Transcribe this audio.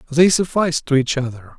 They suffice to each other.